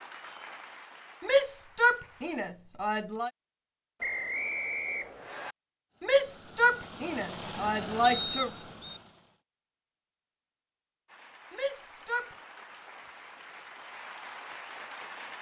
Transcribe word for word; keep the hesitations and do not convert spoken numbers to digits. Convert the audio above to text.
Mister Penis, I'd like... Mister Penis, I'd like to...